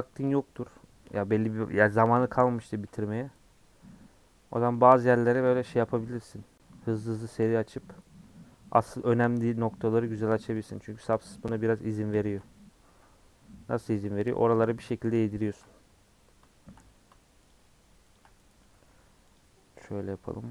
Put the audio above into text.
vaktin yoktur. Ya belli bir zamanı kalmıştı bitirmeye. O zaman bazı yerlere böyle şey yapabilirsin. Hızlı seri açıp asıl önemli noktaları güzel açabilirsin. Çünkü Subsys buna biraz izin veriyor. Nasıl izin veriyor? Oraları bir şekilde yediriyorsun. Şöyle yapalım.